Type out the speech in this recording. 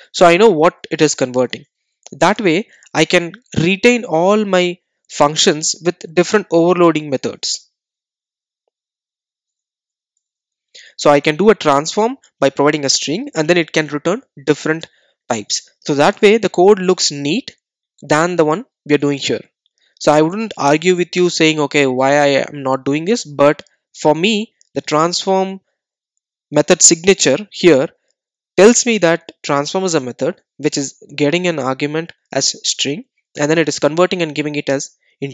So I know what it is converting. That way I can retain all my functions with different overloading methods. So I can do a transform by providing a string, and then it can return different types. So that way the code looks neat than the one we are doing here. So I wouldn't argue with you saying, okay, why I am not doing this, but for me, the transform method signature here tells me that transform is a method which is getting an argument as string, and then it is converting and giving it as